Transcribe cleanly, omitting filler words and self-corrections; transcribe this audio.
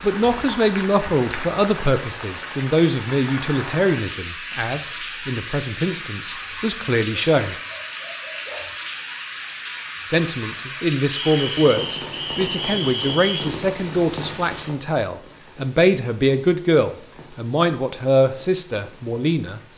But knockers may be lawful for other purposes than those of mere utilitarianism, as, in the present instance, was clearly shown. Sentiments in this form of words, Mr. Kenwigs arranged his second daughter's flaxen tail, and bade her be a good girl, and mind what her sister, Morlena,